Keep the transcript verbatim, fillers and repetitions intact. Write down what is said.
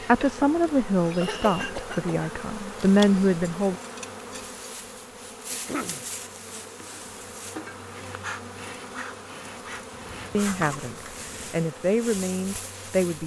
At the summit of the hill they stopped for the icon. The men who had been holding the inhabitants, and if they remained, they would be